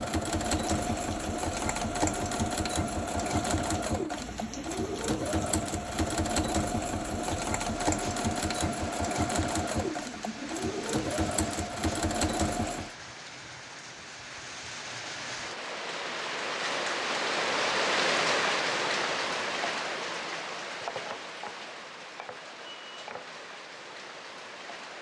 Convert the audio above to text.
(no speech)